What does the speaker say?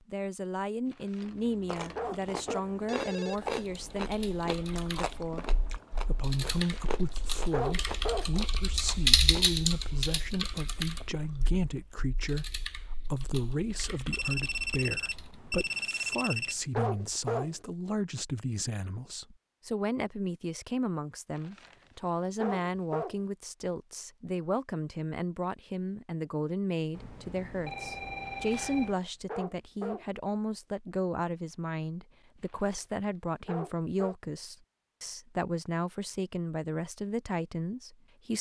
There's a lion in Nemea that is stronger and more fierce than any lion known before. Upon coming up with the flow, we perceived they were in the possession of a gigantic creature of the race of the Arctic bear, but far exceeding in size the largest of these animals. So when Epimetheus came amongst them, tall as a man walking with stilts, they welcomed him and brought him and the Golden Maid to their hearths. Jason blushed to think that he had almost let go out of his mind the quest that had brought him from Iolcus, that was now forsaken by the rest of the Titans.